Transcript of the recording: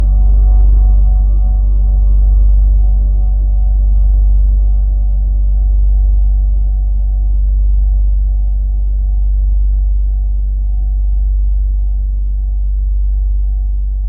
(no speech)